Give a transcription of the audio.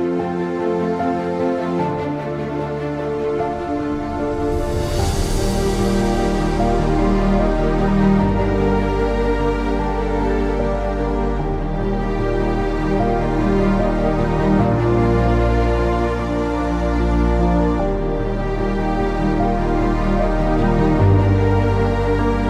(no speech)